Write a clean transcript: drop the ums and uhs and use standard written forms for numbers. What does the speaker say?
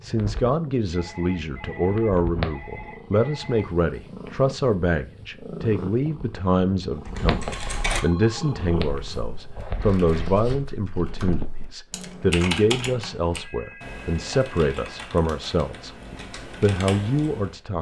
Since God gives us leisure to order our removal, let us make ready, truss our baggage, take leave betimes of the company, and disentangle ourselves from those violent importunities that engage us elsewhere and separate us from ourselves. But how you are to talk